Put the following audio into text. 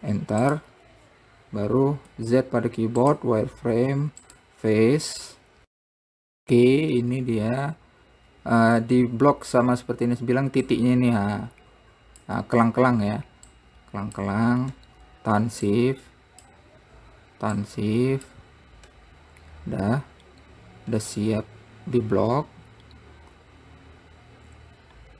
enter, baru Z pada keyboard, wireframe, face, oke, ini dia di blok sama seperti ini bilang titiknya ini ya, kelang-kelang ya, kelang-kelang, tahan shift, udah siap di blok.